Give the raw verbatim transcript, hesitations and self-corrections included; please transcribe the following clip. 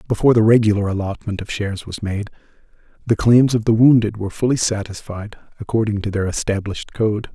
before the regular allotment of shares was made, the claims of the wounded were fully satisfied according to their established code.